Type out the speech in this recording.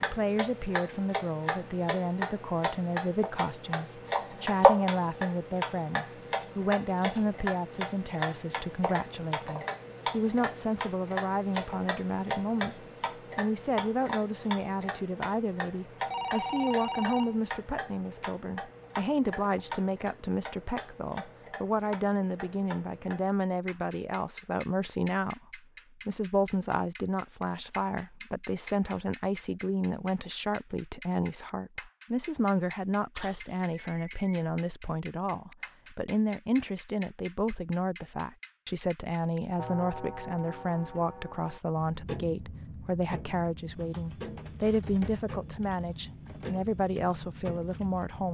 Players appeared from the grove at the other end of the court in their vivid costumes, chatting and laughing with their friends, who went down from the piazzas and terraces to congratulate them. He was not sensible of arriving upon the dramatic moment, and he said, without noticing the attitude of either lady, "I see you walking home with Mr. Putney, Miss Kilburn. I hain't obliged to make up to Mr. Peck, though, for what I done in the beginning by condemning everybody else without mercy now." Mrs. Bolton's eyes did not flash fire, but they sent out an icy gleam that went as sharply to Annie's heart. Mrs. Munger had not pressed Annie for an opinion on this point at all, but in their interest in it they both ignored the fact. She said to Annie, as the Northwicks and their friends walked across the lawn to the gate, where they had carriages waiting, "They'd have been difficult to manage, and everybody else will feel a little more at home